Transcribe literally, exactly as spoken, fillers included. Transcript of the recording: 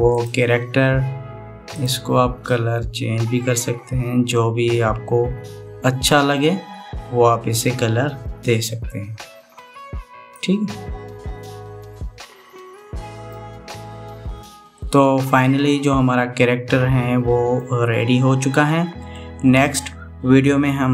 वो कैरेक्टर इसको आप कलर चेंज भी कर सकते हैं, जो भी आपको अच्छा लगे वो आप इसे कलर दे सकते हैं। ठीक है, तो फाइनली जो हमारा कैरेक्टर है वो रेडी हो चुका है। नेक्स्ट वीडियो में हम